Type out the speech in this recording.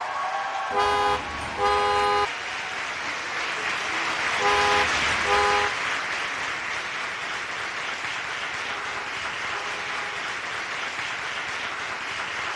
(no speech)